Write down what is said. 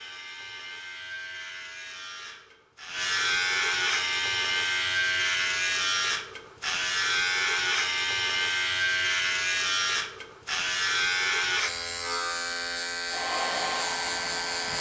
(no speech)